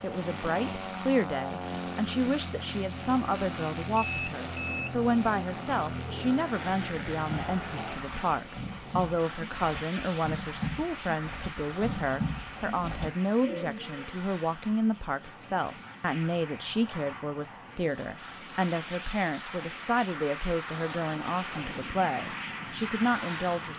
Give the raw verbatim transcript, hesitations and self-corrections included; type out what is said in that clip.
It was a bright, clear day, and she wished that she had some other girl to walk with her, for when by herself, she never ventured beyond the entrance to the park, although if her cousin or one of her school friends could go with her, her aunt had no objection to her walking in the park itself. The matinee that she cared for was the theater, and as her parents were decidedly opposed to her going often to the play, she could not indulge herself